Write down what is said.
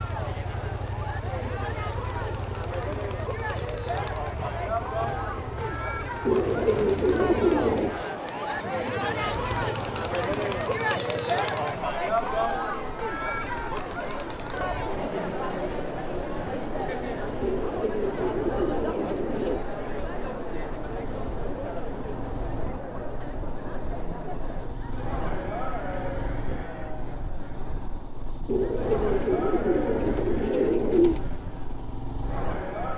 (no speech)